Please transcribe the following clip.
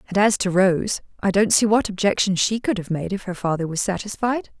And as to Rose, I don't see what objection she could have made if her father was satisfied.